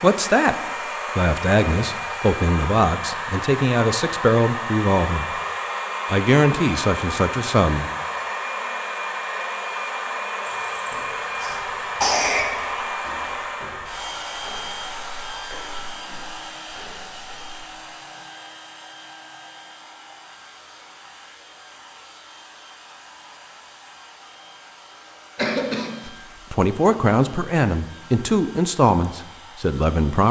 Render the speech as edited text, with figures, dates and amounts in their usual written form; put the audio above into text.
"What's that?" laughed Agnes, opening the box and taking out a 6-barreled revolver. "I guarantee such and such a sum." "24 crowns per annum in 2 installments," said Levin promptly.